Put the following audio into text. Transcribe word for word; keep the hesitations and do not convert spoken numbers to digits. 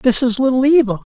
This is little Eva.